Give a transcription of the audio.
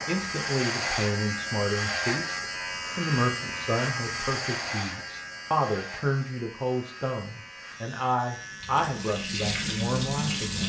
Instantly the pain and smart increased, and the merchant's son had perfect ease. Father turned you to cold stone, and I have brought you back to warm life again.